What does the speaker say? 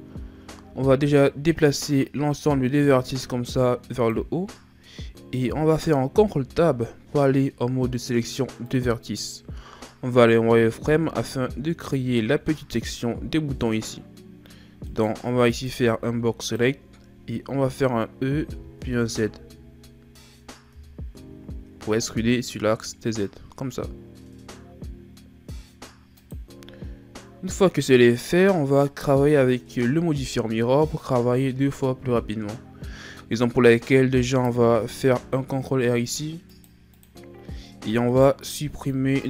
On va déjà déplacer l'ensemble des vertices comme ça vers le haut. Et on va faire un CTRL Tab pour aller en mode de sélection de vertices. On va aller en wireframe afin de créer la petite section des boutons ici. Donc on va ici faire un box select et on va faire un E puis un Z pour extruder sur l'axe TZ comme ça. Une fois que c'est fait, on va travailler avec le modifier mirror pour travailler 2 fois plus rapidement. Raison pour laquelle déjà on va faire un CTRL R ici et on va supprimer